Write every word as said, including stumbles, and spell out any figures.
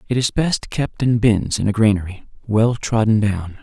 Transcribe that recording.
It is best kept in bins in a granary, well trodden down.